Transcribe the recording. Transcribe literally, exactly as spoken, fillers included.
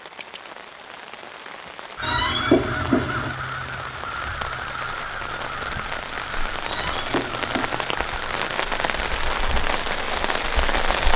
(no speech)